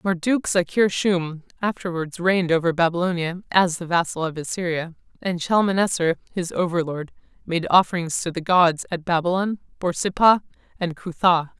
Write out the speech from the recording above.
Marduk-Shum afterwards reigned over Babylonia as the vassal of Assyria, and Shalmaneser, his overlord, made offerings to the gods at Babylon, Borsippa, and Cuthah.